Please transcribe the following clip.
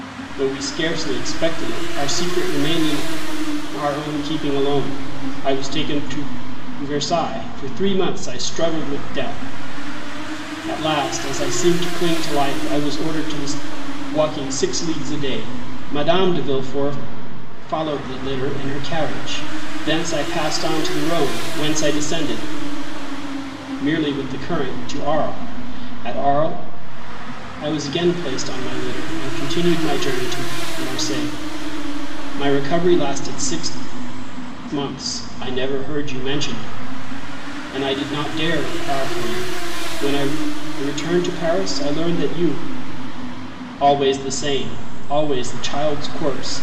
Though we scarcely expected it, our secret remained in our own keeping alone. I was taken to Versailles. For 3 months I struggled with death. At last, as I seemed to cling to life, I was ordered to walking 6 leagues a day. Madame de Villefort followed the litter in her carriage. Thence I passed on to the Rhone, whence I descended, merely with the current, to Arles. At Arles, I was again placed on my litter and continued my journey to Marseille. My recovery lasted 6 months. I never heard you mentioned, and I did not dare inquire for you. When I returned to Paris, I learned that you, always the same, always the child's corpse,